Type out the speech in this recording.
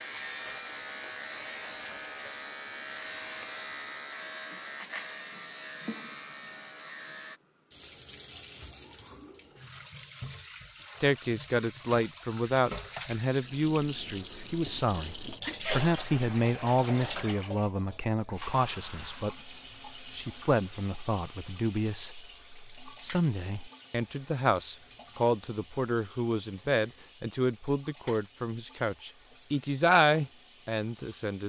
Staircase got its light from without and had a view on the street. He was sorry. Perhaps he had made all the mystery of love a mechanical cautiousness, but she fled from the thought with a dubious, "Someday." Entered the house, called to the porter who was in bed and who had pulled the cord from his couch. "It is I," and ascended